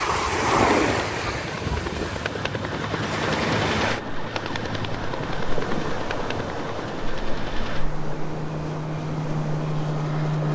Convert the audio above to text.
(no speech)